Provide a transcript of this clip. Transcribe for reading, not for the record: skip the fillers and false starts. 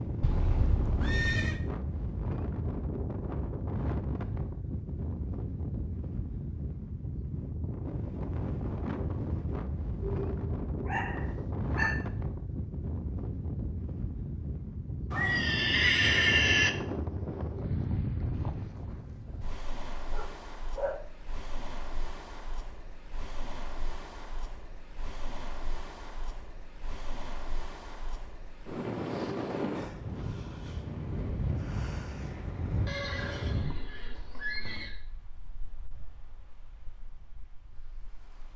(no speech)